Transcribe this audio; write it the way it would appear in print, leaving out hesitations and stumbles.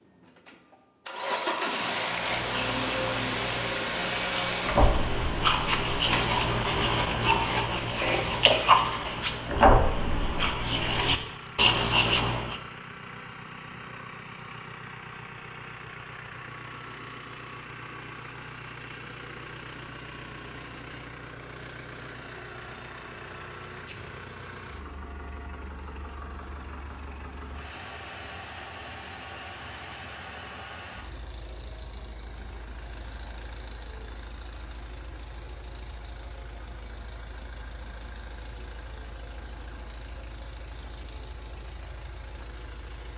(no speech)